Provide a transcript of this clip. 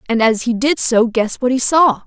And as he did so, guess what he saw?